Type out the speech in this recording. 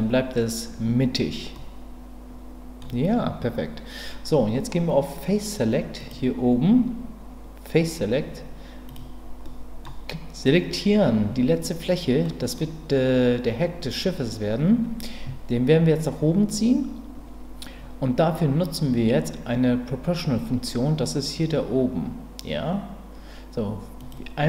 Dann bleibt es mittig. Ja, perfekt. So, und jetzt gehen wir auf Face Select, hier oben. Face Select. Selektieren die letzte Fläche, das wird der Heck des Schiffes werden. Den werden wir jetzt nach oben ziehen. Und dafür nutzen wir jetzt eine Proportional Funktion, das ist hier da oben. Ja, so.